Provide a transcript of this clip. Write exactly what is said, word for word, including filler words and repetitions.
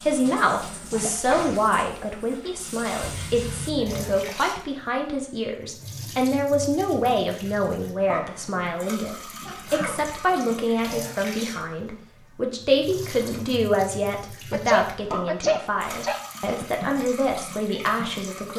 His mouth was so wide that when he smiled, it seemed to go quite behind his ears, and there was no way of knowing where the smile ended, except by looking at it from behind, which Davy couldn't do as yet without getting into the fire, as that under this lay the ashes of the